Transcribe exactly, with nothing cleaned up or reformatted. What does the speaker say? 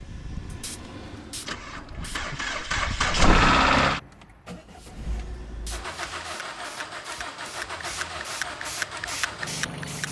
(no speech)